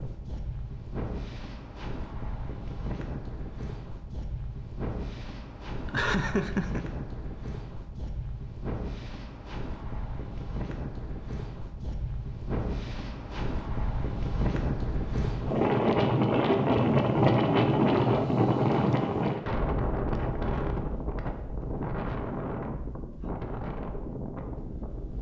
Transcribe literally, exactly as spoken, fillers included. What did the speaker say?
(no speech)